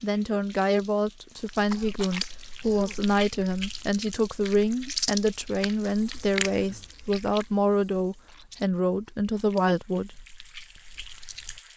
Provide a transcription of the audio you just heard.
Then turned Direbold to find Wiglund, who was nigh to him, and he took the ring, and the twain went their ways without more ado, and rode into the wildwood.